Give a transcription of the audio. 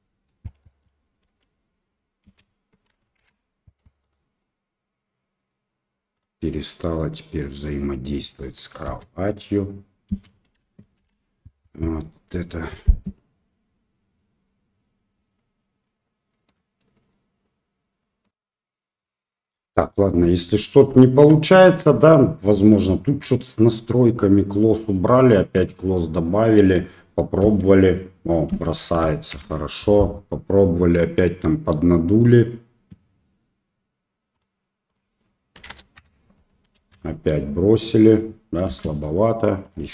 Перестала теперь взаимодействовать с кроватью. Вот это. Так, ладно, если что-то не получается, да, возможно, тут что-то с настройками клосс убрали, опять клосс добавили, попробовали, о, бросается, хорошо, попробовали, опять там поднадули. Опять бросили, да, слабовато.